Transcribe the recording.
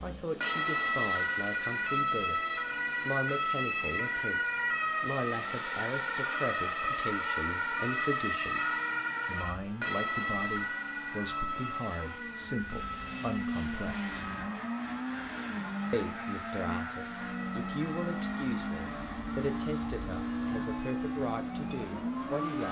I thought you despised my country birth, my mechanical attempts, my lack of aristocratic pretensions and traditions. The mind, like the body, grows quickly hard, simple, uncomplex. Mr. Artist, if you will excuse me, but a testator has a perfect right to do what he likes.